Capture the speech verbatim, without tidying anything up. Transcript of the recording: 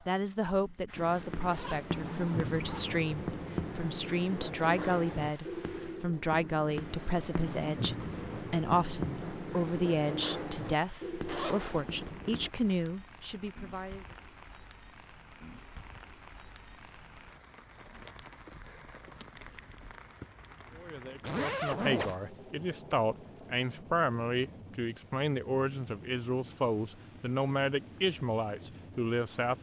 That is the hope that draws the prospector from river to stream, from stream to dry gully bed, from dry gully to precipice edge, and often over the edge to death or fortune. Each canoe should be provided with the expression of Hagar, it is thought, aims primarily to explain the origins of Israel's foes, the nomadic Ishmaelites, who lived south